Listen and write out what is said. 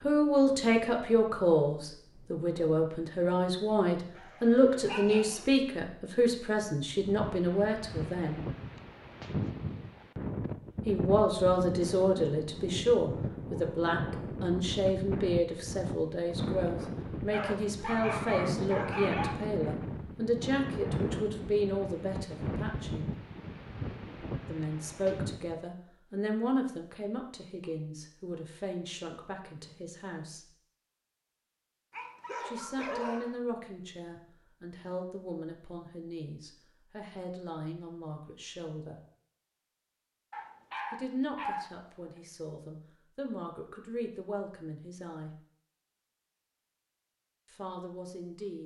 "Who will take up your cause?" The widow opened her eyes wide and looked at the new speaker, of whose presence she had not been aware till then. He was rather disorderly, to be sure, with a black, unshaven beard of several days' growth, making his pale face look yet paler, and a jacket which would have been all the better for patching. The men spoke together, and then one of them came up to Higgins, who would have fain shrunk back into his house. She sat down in the rocking chair and held the woman upon her knees, her head lying on Margaret's shoulder. He did not get up when he saw them, though Margaret could read the welcome in his eye. Father was indeed